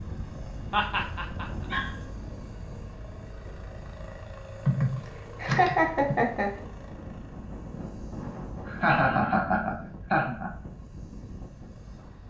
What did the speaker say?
(no speech)